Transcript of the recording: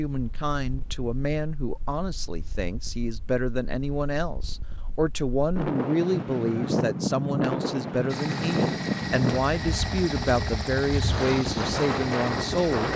humankind to a man who honestly thinks he is better than anyone else, or to one who really believes that someone else is better than he? And why dispute about the various ways of saving one's soul